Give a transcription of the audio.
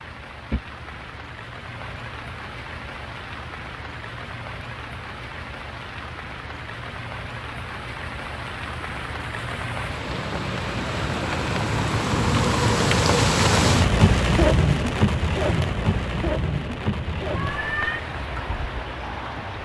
(no speech)